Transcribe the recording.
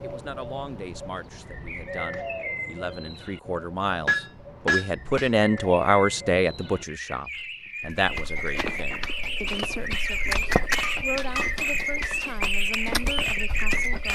It was not a long day's march that we had done, 11 3/4 miles, but we had put an end to our stay at the butcher's shop, and that was a great thing. In certain circles, rode out for the first time as a member of the castle guard.